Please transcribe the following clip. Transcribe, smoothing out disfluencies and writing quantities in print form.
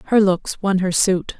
Her looks won her suit.